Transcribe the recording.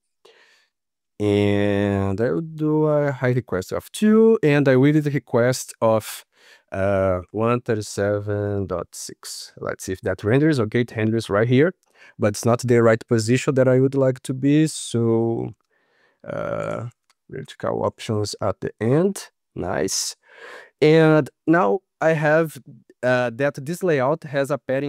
And I will do a high request of 2, and I will do the request of 137.6. Let's see if that renders. Okay, it renders right here, but it's not the right position that I would like to be. So vertical options at the end. Nice. And now I have that this layout has a padding